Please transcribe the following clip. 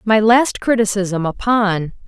My last criticism upon